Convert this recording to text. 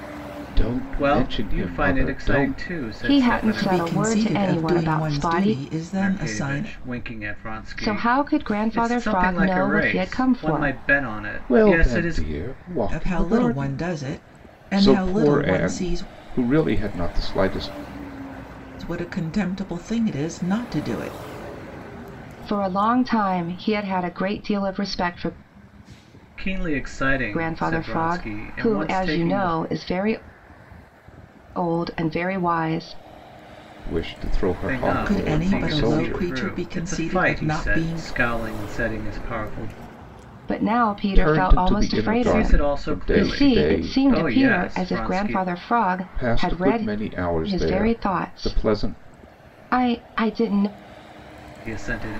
Don't mention him, you find it exciting too, said He hadn't said a word to anyone about Spotty. Is then a sign. Winking at Vronsky. So how could Grandfather Frog know what he had come for? One might bet on it. Well, yes, it is. Of how little one does it, and how little one sees. Who really had not the slightest. What a contemptible thing it is not to do it. For a long time, he had had a great deal of respect for keenly exciting Grandfather Frog, who, as you know, is very old and very wise. Wished to throw her hawk. Could any but a low creature be conceited of not being scowling and setting his powerful? But now Peter felt almost afraid of him. You see, it seemed to Peter as if Grandfather Frog had read his very thoughts. The pleasant. I didn't. He assented.